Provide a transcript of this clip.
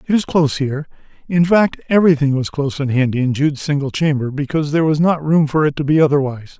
It is close here. In fact, everything was close and handy in Jude's single chamber because there was not room for it to be otherwise.